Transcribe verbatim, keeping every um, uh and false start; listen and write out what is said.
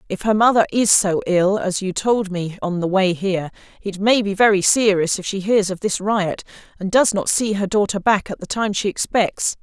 If her mother is so ill, as you told me on the way here, it may be very serious if she hears of this riot, and does not see her daughter back at the time she expects.